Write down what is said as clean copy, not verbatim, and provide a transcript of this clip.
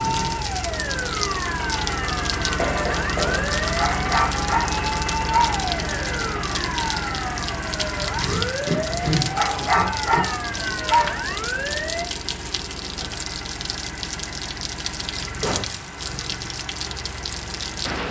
(no speech)